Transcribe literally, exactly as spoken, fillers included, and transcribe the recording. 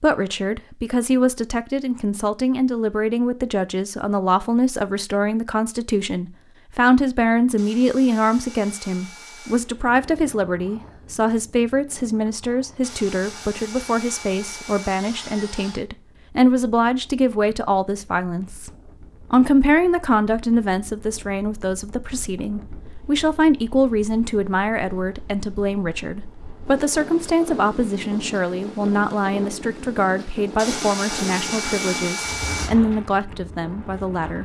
But Richard, because he was detected in consulting and deliberating with the judges on the lawfulness of restoring the Constitution, found his barons immediately in arms against him, was deprived of his liberty, saw his favourites, his ministers, his tutor, butchered before his face, or banished and detainted, and was obliged to give way to all this violence. On comparing the conduct and events of this reign with those of the preceding, we shall find equal reason to admire Edward and to blame Richard, but the circumstance of opposition surely will not lie in the strict regard paid by the former to national privileges, and the neglect of them by the latter.